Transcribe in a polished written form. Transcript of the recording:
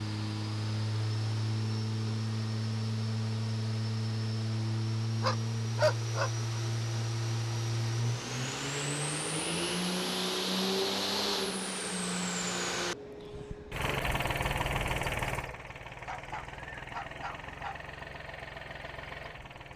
(no speech)